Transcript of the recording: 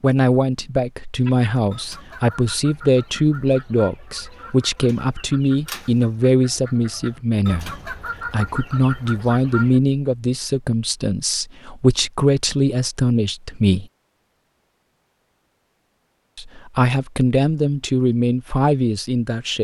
When I went back to my house, I perceived there 2 black dogs, which came up to me in a very submissive manner. I could not divine the meaning of this circumstance, which greatly astonished me. I have condemned them to remain 5 years in that shape.